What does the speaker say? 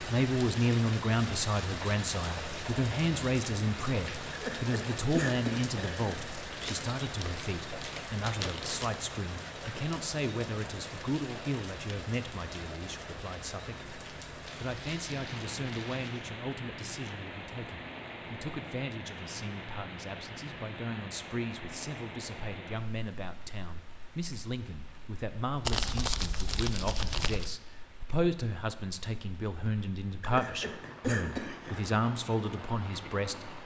Mabel was kneeling on the ground beside her grandsire, with her hands raised as in prayer, but as the tall man entered the vault, she started to her feet, and uttered a slight scream. "I cannot say whether it is for good or ill that you have met, my dear liege," replied Suffolk, "but I fancy I can discern the way in which an ultimate decision will be taken. He took advantage of his senior partner's absences by going on sprees with several dissipated young men about town. Mrs. Lincoln, with that marvellous instinct which women often possess, opposed her husband's taking Bill Herndon into Hertfordshire. Herne, with his arms folded upon his breast,